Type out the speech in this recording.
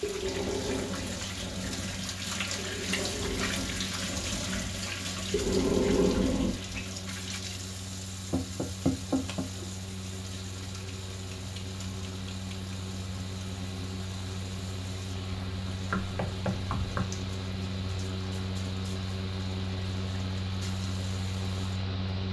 (no speech)